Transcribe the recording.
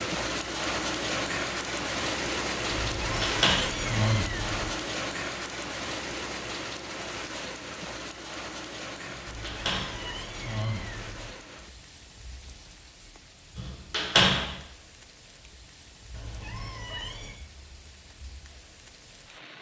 (no speech)